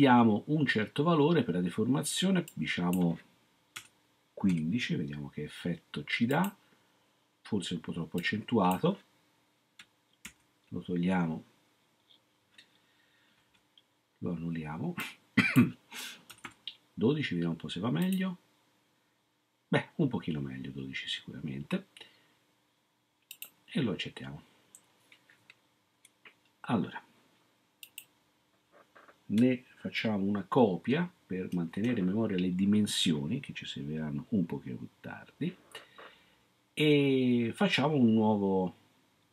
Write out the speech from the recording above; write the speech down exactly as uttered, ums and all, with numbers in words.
Abbiamo un certo valore per la deformazione, diciamo quindici, vediamo che effetto ci dà, forse un po' troppo accentuato, lo togliamo, lo annulliamo, dodici, vediamo un po' se va meglio, beh, un pochino meglio, dodici sicuramente, e lo accettiamo. Allora, ne facciamo una copia per mantenere in memoria le dimensioni che ci serviranno un pochino più tardi e facciamo un nuovo